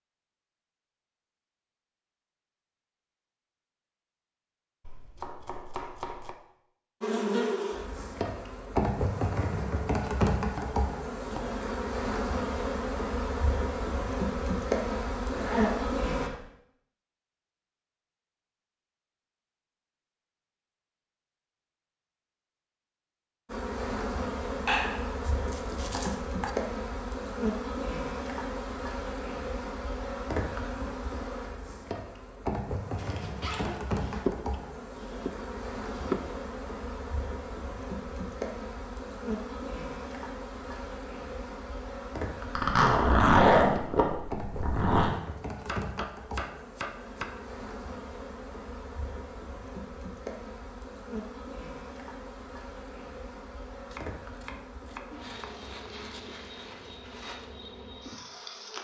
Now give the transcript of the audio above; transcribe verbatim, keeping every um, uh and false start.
(no speech)